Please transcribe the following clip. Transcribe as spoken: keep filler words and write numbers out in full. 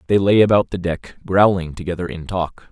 They lay about the deck, growling together in talk.